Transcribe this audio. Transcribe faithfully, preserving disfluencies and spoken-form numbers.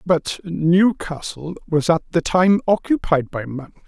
But Newcastle was at the time occupied by monks.